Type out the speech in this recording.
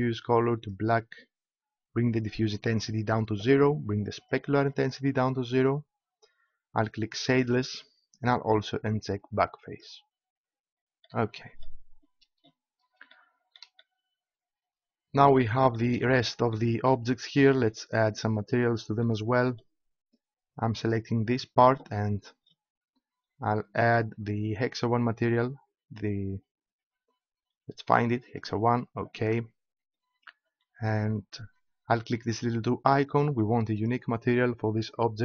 diffuse color to black, bring the diffuse intensity down to 0, bring the specular intensity down to 0. I'll click shadeless, and I'll also uncheck backface. Okay. Now we have the rest of the objects here. Let's add some materials to them as well. I'm selecting this part and I'll add the Hexa1 material. Let's find it, Hexa1, okay. And I'll click this little icon. We want a unique material for this object.